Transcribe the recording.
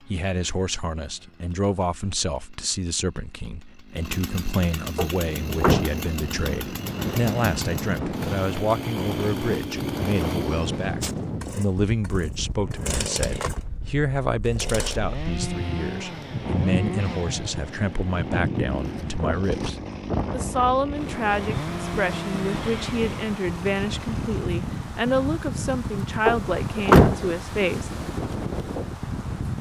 he had his horse harnessed and drove off himself to see the Serpent King and to complain of the way in which he had been betrayed. And at last I dreamt that I was walking over a bridge made of a whale's back, and the living bridge spoke to me and said, "Here have I been stretched out these 3 years, and men and horses have trampled my back down into my ribs." The solemn and tragic expression with which he had entered vanished completely, and a look of something childlike came into his face.